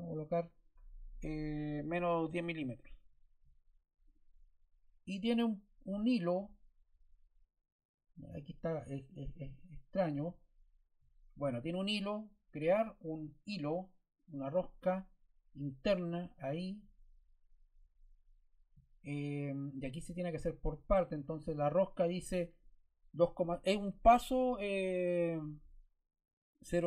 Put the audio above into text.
colocar menos 10 milímetros. Y tiene un hilo, aquí está, es extraño. Bueno, tiene un hilo, crear un hilo, una rosca interna ahí. Y aquí se tiene que hacer por parte. Entonces la rosca dice 2, es un paso 0,2